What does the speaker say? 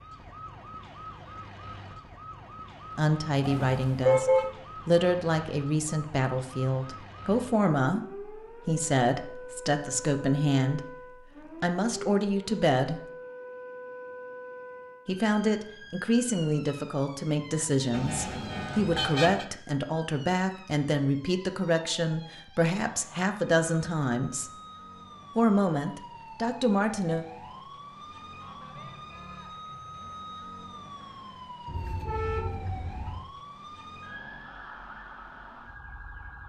Untidy writing desk, littered like a recent battlefield. Pro forma, he said, stethoscope in hand. I must order you to bed. He found it increasingly difficult to make decisions. He would correct and alter back and then repeat the correction perhaps half a dozen times. For a moment, Dr. Martineau